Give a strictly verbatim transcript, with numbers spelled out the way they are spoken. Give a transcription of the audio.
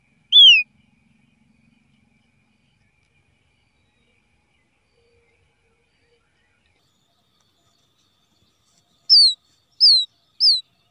(no speech)